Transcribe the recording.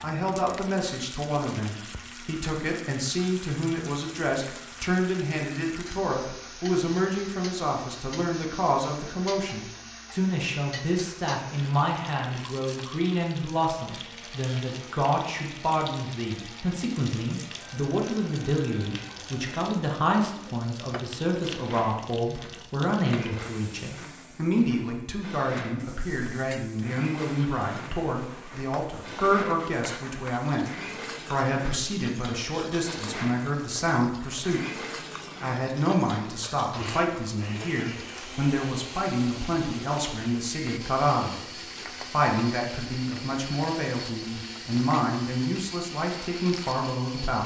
I held out the message to one of them. He took it, and seeing to whom it was addressed, turned and handed it to Torith, who was emerging from his office to learn the cause of the commotion. Sooner shall this staff in my hand grow green and blossom than that God should pardon thee. Consequently, the waters of the deluge, which covered the highest point of the surface of our orb, were unable to reach it. Immediately 2 guardsmen appeared dragging the unwilling bride toward the altar. Heard or guessed which way I went, for I had proceeded but a short distance when I heard the sound of pursuit. I had no mind to stop and fight these men here when there was fighting aplenty elsewhere in the city of Carrara, fighting that could be of much more avail to me and mine than useless life-taking far below the bow.